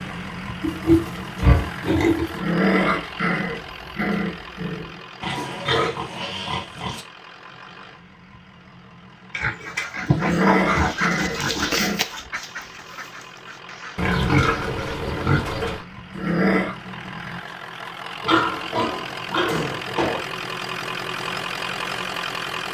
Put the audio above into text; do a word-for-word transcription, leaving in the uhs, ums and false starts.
(no speech)